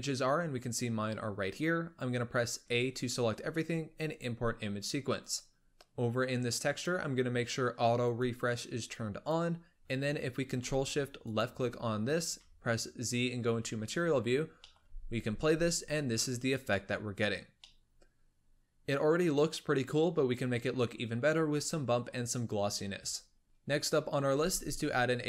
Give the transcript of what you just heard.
images are, and we can see mine are right here. I'm going to press A to select everything and import image sequence. Over in this texture, I'm going to make sure auto refresh is turned on, and then if we Control Shift left click on this, press Z and go into material view, we can play this, and this is the effect that we're getting. It already looks pretty cool, but we can make it look even better with some bump and some glossiness. Next up on our list is to add an